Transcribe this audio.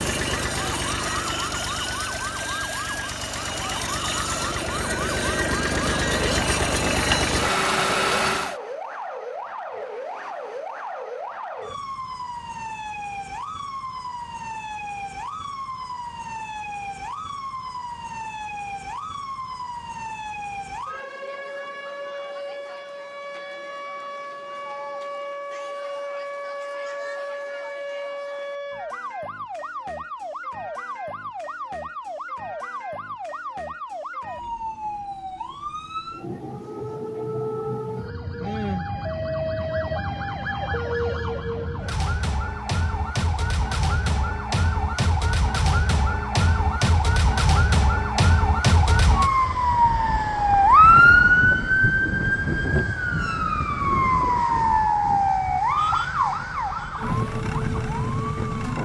(no speech)